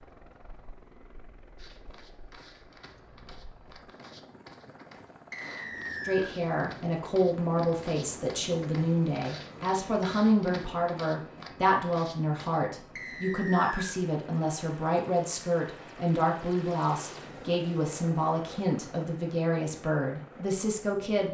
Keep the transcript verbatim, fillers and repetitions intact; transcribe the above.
Straight hair and a cold marble face that chilled the noonday. As for the hummingbird part of her, that dwelt in her heart. You could not perceive it unless her bright red skirt and dark blue blouse gave you a symbolic hint of the gregarious bird. The Cisco Kid